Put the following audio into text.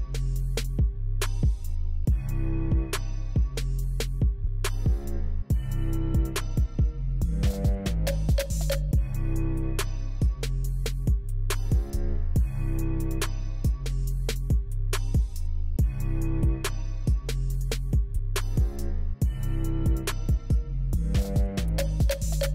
(no speech)